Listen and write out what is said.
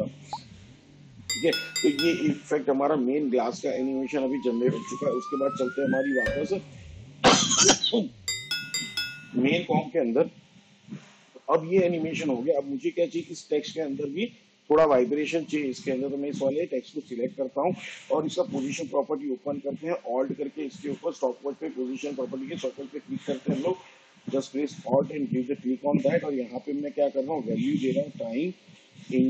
ठीक है, तो ये इफेक्ट हमारा मेन ग्लास का एनिमेशन अभी जनरेट हो चुका है। उसके बाद चलते हैं हमारी वापस मेन कॉम्प के अंदर। अब ये एनिमेशन हो गया। अब मुझे क्या चाहिए, इस टेक्स्ट के अंदर भी थोड़ा वाइब्रेशन चाहिए इसके अंदर। तो मैं इस वाले टेक्स्ट को सिलेक्ट करता हूँ और इसका पोजीशन प्रॉपर्टी ओपन करते हैं, ऑल्ट करके इसके ऊपर स्टॉपवॉच पे पोजीशन प्रॉपर्टी के सर्कल पे क्लिक करते हैं हम लोग। Just press alt and give the click on that. और यहाँ पे मैं क्या कर रहा हूँ, वैल्यू दे रहा हूँ टाइम